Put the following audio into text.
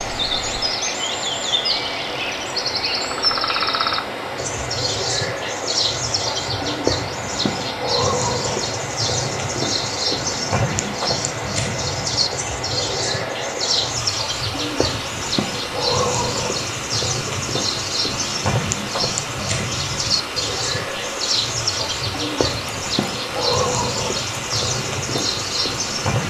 (no speech)